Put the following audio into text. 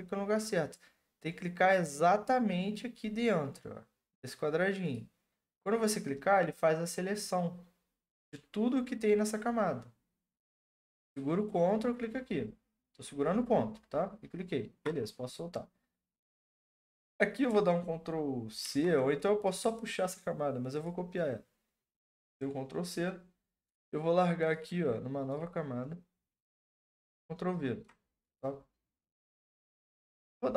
clica no lugar certo. Tem que clicar exatamente aqui dentro, ó, desse quadradinho. Quando você clicar, ele faz a seleção de tudo que tem nessa camada. Segura o Ctrl, clica aqui. Estou segurando o Ctrl, tá? E cliquei. Beleza, posso soltar. Aqui eu vou dar um Ctrl C, ou então eu posso só puxar essa camada, mas eu vou copiar ela. Deu Ctrl C. Eu vou largar aqui, ó, numa nova camada. Ctrl V. Tá?